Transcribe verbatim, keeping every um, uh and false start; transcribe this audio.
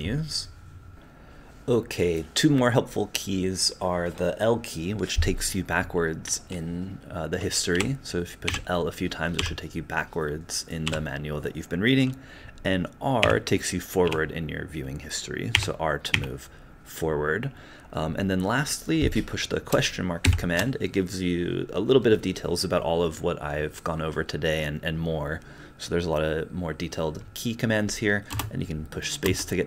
Use. Okay, two more helpful keys are the L key, which takes you backwards in uh, the history. So if you push L a few times, it should take you backwards in the manual that you've been reading. And R takes you forward in your viewing history. So R to move forward. Um, and then lastly, if you push the question mark command, it gives you a little bit of details about all of what I've gone over today and, and more. So there's a lot of more detailed key commands here, and you can push space to get